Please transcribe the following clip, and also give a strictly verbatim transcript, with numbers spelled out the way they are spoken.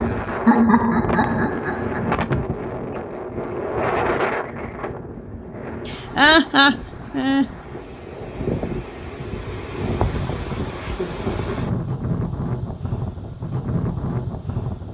(no speech)